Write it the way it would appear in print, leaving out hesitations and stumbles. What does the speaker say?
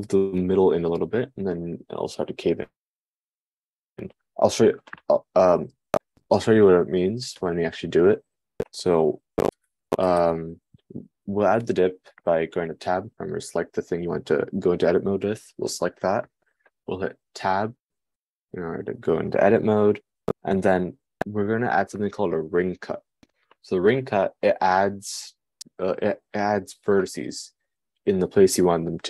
the middle in a little bit, and then it'll start to cave in. I'll show you what it means when we actually do it. So we'll add the dip by going to tab. Remember, select the thing you want to go into edit mode with. We'll select that. We'll hit tab in order to go into edit mode. And then we're going to add something called a ring cut. So the ring cut, it adds vertices in the place you want them